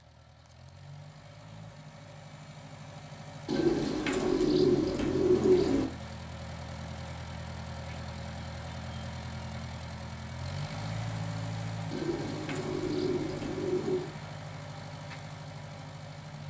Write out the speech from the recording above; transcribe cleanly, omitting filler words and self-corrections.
(no speech)